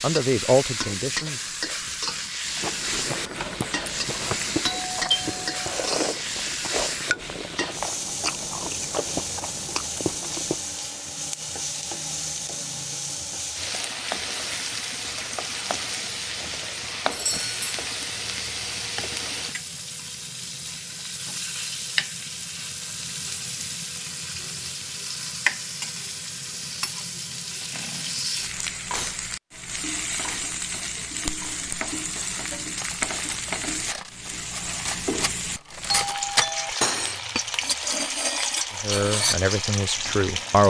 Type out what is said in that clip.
Under these altered conditions, and everything was true.